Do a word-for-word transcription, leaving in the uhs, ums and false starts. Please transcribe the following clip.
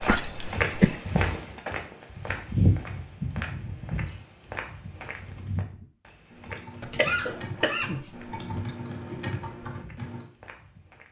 (no speech)